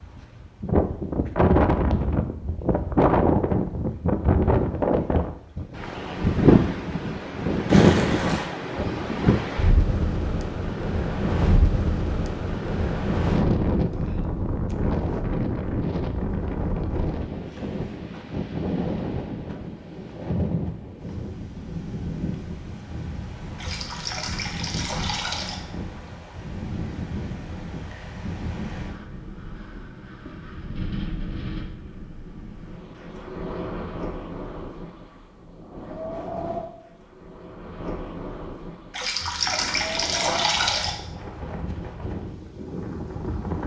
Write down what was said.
(no speech)